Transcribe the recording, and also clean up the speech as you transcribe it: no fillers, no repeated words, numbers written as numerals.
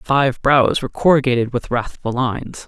5 brows were corrugated with wrathful lines.